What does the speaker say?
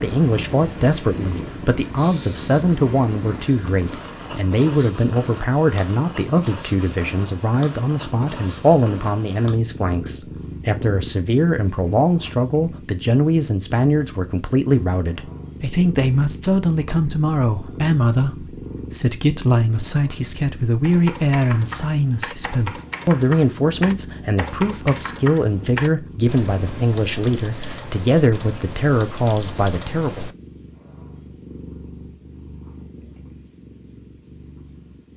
The English fought desperately, but the odds of 7-1 were too great, and they would have been overpowered had not the other two divisions arrived on the spot and fallen upon the enemy's flanks. After a severe and prolonged struggle, the Genoese and Spaniards were completely routed. "I think they must certainly come tomorrow, mother," said Git, laying aside his cat with a weary air and sighing as he spoke. All of the reinforcements and the proof of skill and vigor given by the English leader, together with the terror caused by the terrible